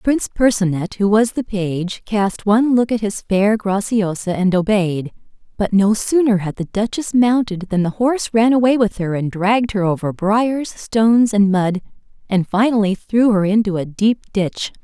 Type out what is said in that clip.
Prince Percinet, who was the page, cast one look at his fair Graciosa and obeyed. But no sooner had the Duchess mounted than the horse ran away with her and dragged her over briars, stones, and mud, and finally threw her into a deep ditch.